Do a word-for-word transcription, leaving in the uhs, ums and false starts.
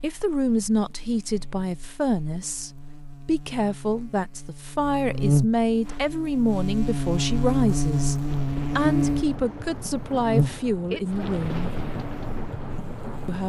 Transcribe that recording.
If the room is not heated by a furnace, be careful that the fire is made every morning before she rises, and keep a good supply of fuel in the room.